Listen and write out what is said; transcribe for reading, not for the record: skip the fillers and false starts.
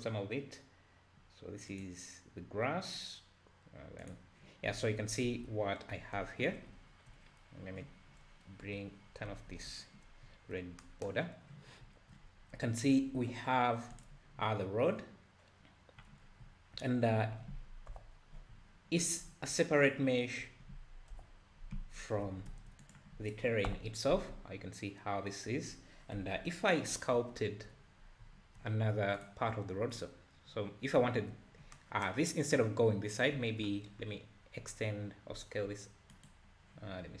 some of it. So this is the grass. Yeah, so you can see what I have here. Let me turn off this red border. I can see we have the road, and it's a separate mesh from the terrain itself. You can see how this is, and if I sculpted another part of the road, so if I wanted this, instead of going this side, maybe let me extend or scale this. Let me